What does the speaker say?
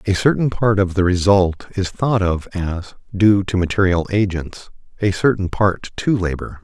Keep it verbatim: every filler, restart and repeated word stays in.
A certain part of the result is thought of as due to material agents, a certain part to labor.